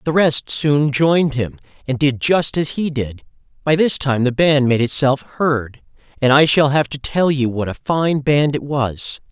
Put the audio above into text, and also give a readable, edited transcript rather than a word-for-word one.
The rest soon joined him and did just as he did. By this time the band made itself heard, and I shall have to tell you what a fine band it was.